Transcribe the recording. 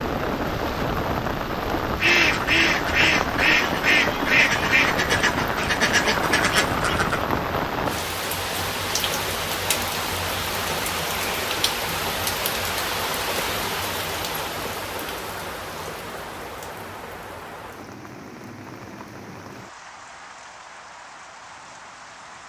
(no speech)